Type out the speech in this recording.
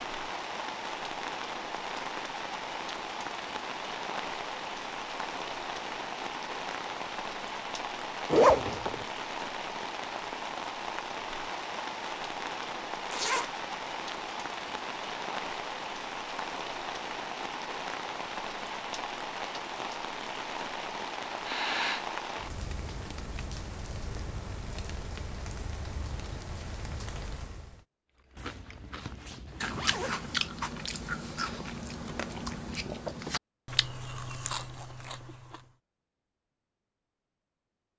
(no speech)